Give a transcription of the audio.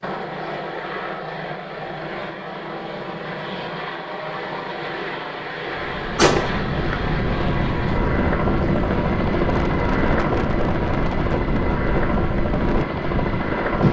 (no speech)